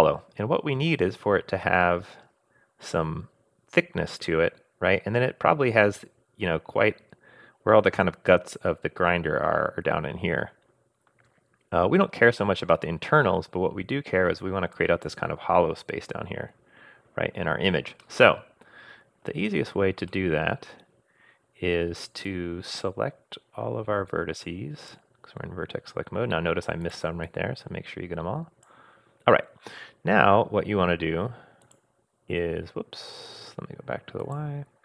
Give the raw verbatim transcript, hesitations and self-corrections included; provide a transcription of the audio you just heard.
And what we need is for it to have some thickness to it, right? And then it probably has, you know, quite where all the kind of guts of the grinder are, are down in here. Uh, we don't care so much about the internals, but what we do care is we want to create out this kind of hollow space down here, right, in our image. So the easiest way to do that is to select all of our vertices, because we're in vertex select mode. Now notice I missed some right there, so make sure you get them all. All right, now what you want to do is, whoops, let me go back to the Y.